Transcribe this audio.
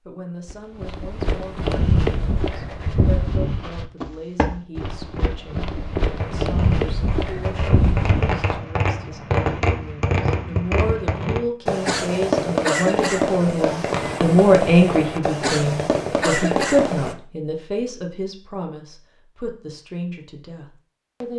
But when the sun was once more bright, Clerico felt the blazing heat scorching, and sought for some cool shade to rest his head and limbs. The more the cruel king gazed on the wonder before him, the more angry he became, for he could not, in the face of his promise, put the stranger to death.